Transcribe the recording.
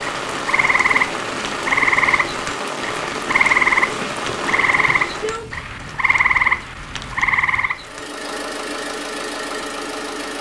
(no speech)